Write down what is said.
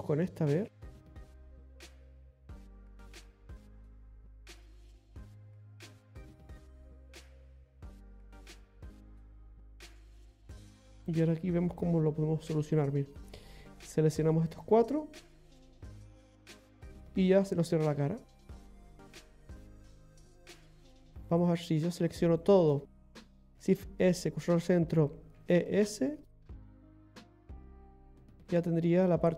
con esta, a ver. Y ahora aquí vemos cómo lo podemos solucionar. Bien, seleccionamos estos 4 y ya se nos cierra la cara. Vamos a ver si yo selecciono todo. Shift S, cursor al centro, ES. Ya tendría la parte